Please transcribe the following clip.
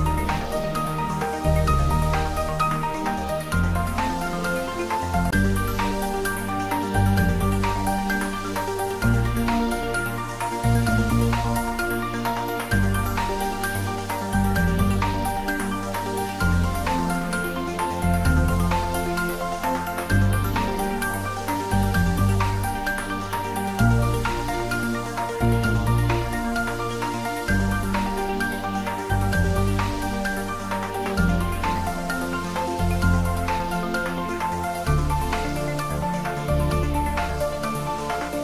(no speech)